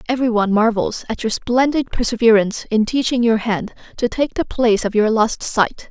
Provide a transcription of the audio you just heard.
Everyone marvels at your splendid perseverance in teaching your hand to take the place of your lost sight.